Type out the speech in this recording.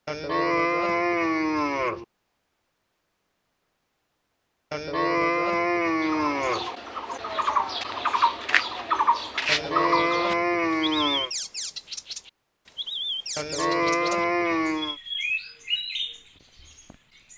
(no speech)